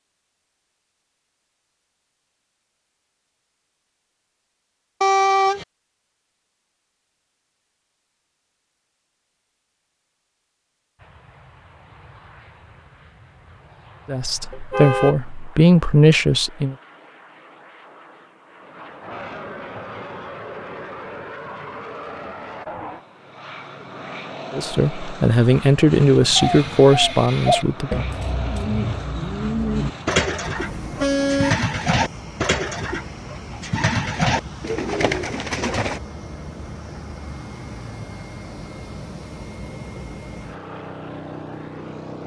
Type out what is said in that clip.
Possessed, therefore, being pernicious in and having entered into a secret correspondence with the